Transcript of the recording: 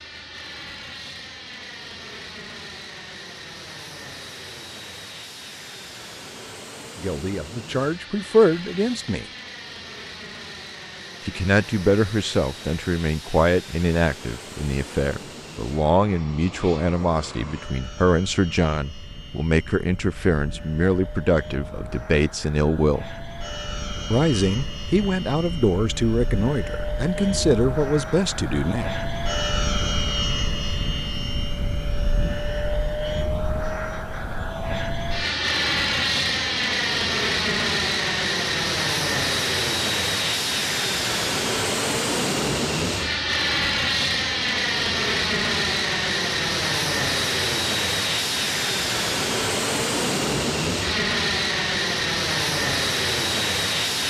Guilty of the charge preferred against me. She cannot do better herself than to remain quiet and inactive in the affair. The long and mutual animosity between her and Sir John will make her interference merely productive of debates and ill will. Rising, he went out of doors to reconnoiter and consider what was best to do next.